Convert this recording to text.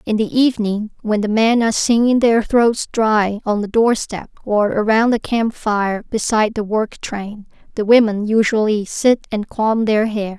In the evening, when the men are singing their throats dry on the doorstep or around the campfire beside the work train, the women usually sit and comb their hair.